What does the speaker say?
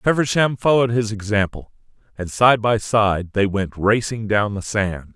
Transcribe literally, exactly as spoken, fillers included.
Feversham followed his example, and side by side they went racing down the sand.